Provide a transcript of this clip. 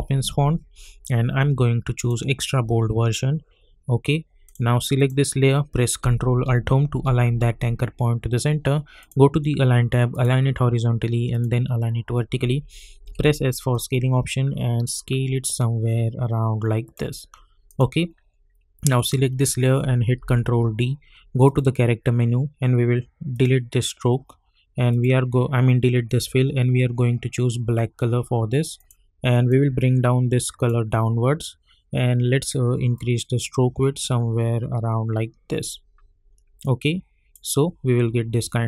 Hopkins font, and I'm going to choose extra bold version. Okay, now select this layer, press Ctrl Alt Home to align that anchor point to the center. Go to the Align tab, align it horizontally and then align it vertically. Press S for scaling option and scale it somewhere around like this. Okay, now select this layer and hit Ctrl D. Go to the character menu and we will delete this stroke, and delete this fill, and we are going to choose black color for this, and we will bring down this color downwards, and let's increase the stroke width somewhere around like this. Okay, so we will get this kind